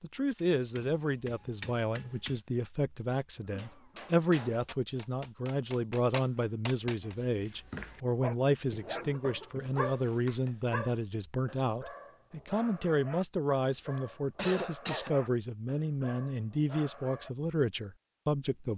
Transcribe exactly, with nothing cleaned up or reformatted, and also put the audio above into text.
The truth is that every death is violent, which is the effect of accident. Every death which is not gradually brought on by the miseries of age, or when life is extinguished for any other reason than that it is burnt out. The commentary must arise from the fortuitous discoveries of many men in devious walks of literature, subject of